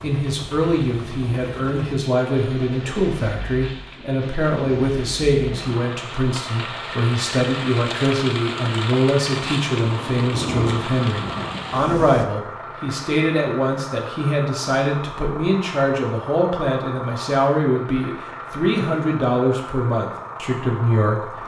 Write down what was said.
In his early youth, he had earned his livelihood in a tool factory, and apparently with his savings he went to Princeton, where he studied electricity under no less a teacher than the famous Joseph Henry. On arrival, he stated at once that he had decided to put me in charge of the whole plant and that my salary would be $300 per month, District of New York,